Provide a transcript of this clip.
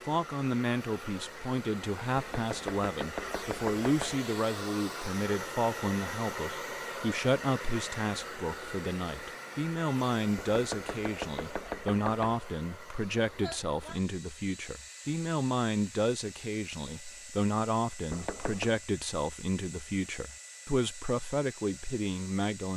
Clock on the mantelpiece pointed to 11:30 before Lucy the Resolute permitted Falkland the Helpless to shut up his task book for the night. Female mind does occasionally, though not often, project itself into the future. Female mind does occasionally, though not often, project itself into the future. 'Twas prophetically pitying Magdalene